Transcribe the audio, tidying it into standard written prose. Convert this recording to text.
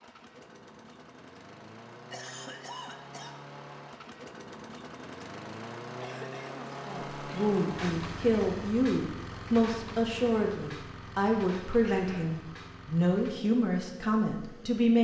Wound and kill you. Most assuredly, I would prevent him. No humorous comment to be made.